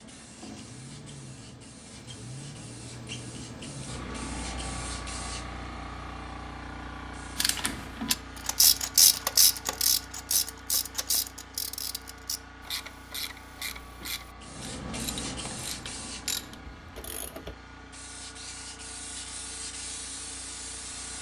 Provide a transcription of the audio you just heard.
(no speech)